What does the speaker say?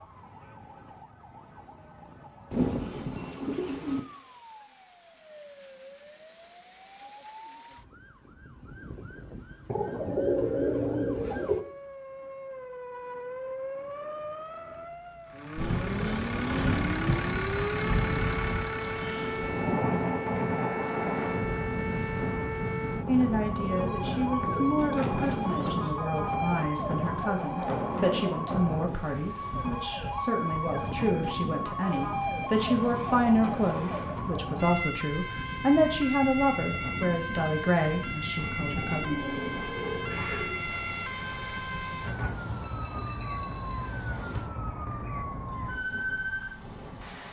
An idea that she was more of a personage in the world's eyes than her cousin, that she went to more parties, which certainly was true if she went to any, that she wore finer clothes, which was also true, and that she had a lover, whereas Dolly Grey, as she called her cousin.